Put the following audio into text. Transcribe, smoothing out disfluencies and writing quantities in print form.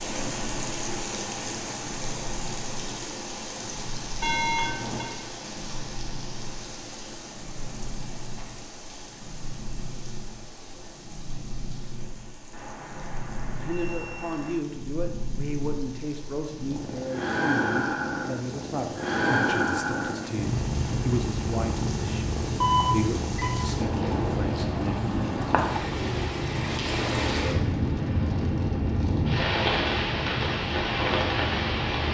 Depended upon you to do it, we wouldn't taste roast meat as anything because it was sour. Archie stubbed his teeth. He was as white as the sheet. He looked disgusted at the place and left the room.